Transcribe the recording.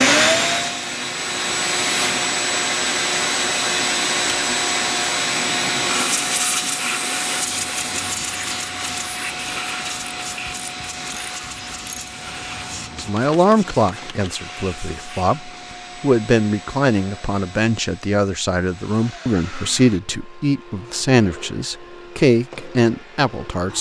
My alarm clock, answered Flip-Leaf Bob, who had been reclining upon a bench at the other side of the room, and proceeded to eat with sandwiches, cake, and apple tarts